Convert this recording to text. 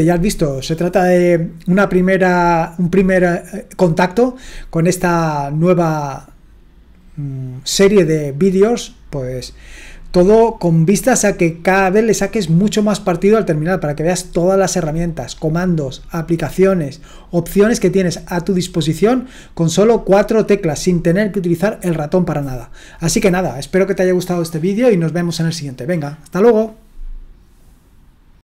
Ya has visto, se trata de un primer contacto con esta nueva serie de vídeos, pues todo con vistas a que cada vez le saques mucho más partido al terminal, para que veas todas las herramientas, comandos, aplicaciones, opciones que tienes a tu disposición con solo 4 teclas, sin tener que utilizar el ratón para nada. Así que nada, espero que te haya gustado este vídeo y nos vemos en el siguiente. Venga, hasta luego.